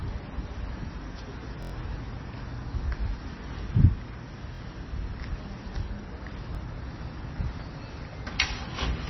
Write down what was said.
(no speech)